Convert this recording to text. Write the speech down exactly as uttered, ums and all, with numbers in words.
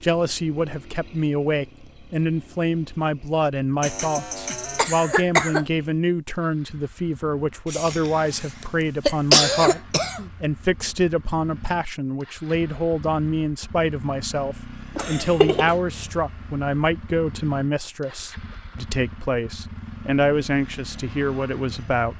Jealousy would have kept me awake and inflamed my blood and my thoughts, while gambling gave a new turn to the fever which would otherwise have preyed upon my heart, and fixed it upon a passion which laid hold on me in spite of myself, until the hour struck when I might go to my mistress to take place, and I was anxious to hear what it was about.